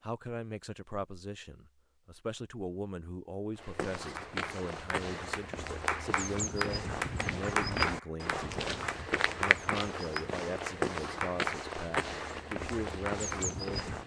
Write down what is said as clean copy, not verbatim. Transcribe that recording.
How can I make such a proposition, especially to a woman who always professes to be so entirely disinterested? Said the young girl, who never even glanced at him. On the contrary, if I accidentally cross his path, he appears rather to avoid him.